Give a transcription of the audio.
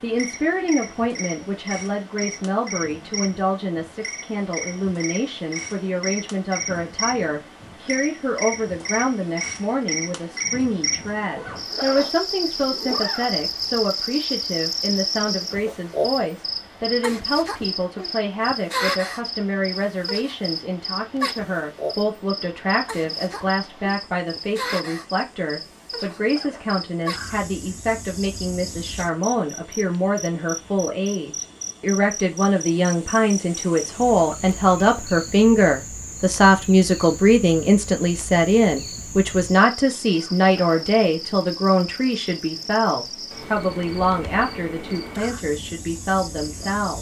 The inspiriting appointment which had led Grace Melbury to indulge in a 6-candle illumination for the arrangement of her attire carried her over the ground the next morning with a springy tread. There was something so sympathetic, so appreciative in the sound of Grace's voice, that it impelled people to play havoc with their customary reservations in talking to her. Both looked attractive as glassed back by the faithful reflector, but Grace's countenance had the effect of making Mrs. Charmon appear more than her full age. Erected one of the young pines into its hole and held up her finger. The soft musical breathing instantly set in, which was not to cease night or day till the grown tree should be felled, probably long after the two planters should be felled themselves.